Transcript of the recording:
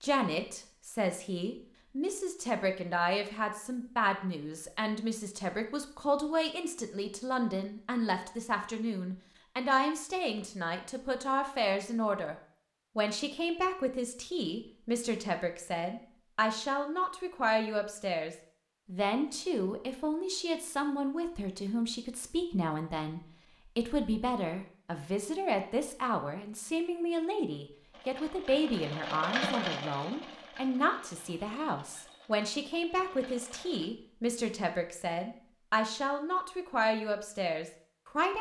"Janet," says he, "Mrs. Tebrick and I have had some bad news, and Mrs. Tebrick was called away instantly to London and left this afternoon, and I am staying tonight to put our affairs in order." When she came back with his tea, Mr. Tebrick said, "I shall not require you upstairs." Then, too, if only she had someone with her to whom she could speak now and then, it would be better. A visitor at this hour, and seemingly a lady, yet with a baby in her arms and alone, and not to see the house. When she came back with his tea, Mr. Tebrick said, "I shall not require you upstairs." Cried